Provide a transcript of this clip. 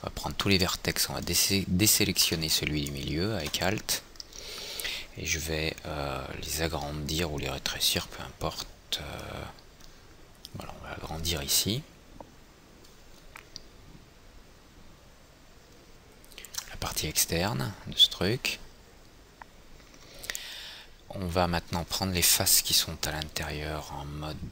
On va prendre tous les vertex, on va désélectionner celui du milieu avec Alt. Et je vais les agrandir ou les rétrécir, peu importe. Voilà, on va agrandir ici. La partie externe de ce truc. On va maintenant prendre les faces qui sont à l'intérieur en mode